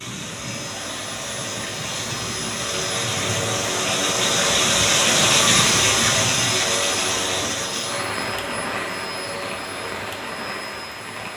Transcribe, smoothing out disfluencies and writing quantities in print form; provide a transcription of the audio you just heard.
(no speech)